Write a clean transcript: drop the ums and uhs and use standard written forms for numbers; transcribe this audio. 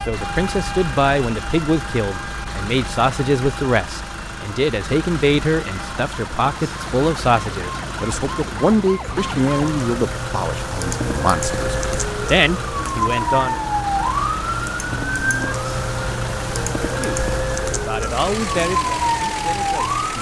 So the princess stood by when the pig was killed, and made sausages with the rest, and did as Hagen bade her, and stuffed her pockets full of sausages. Let us hope that one day Christianity will abolish all these monsters. Then he went on. Thought it always better to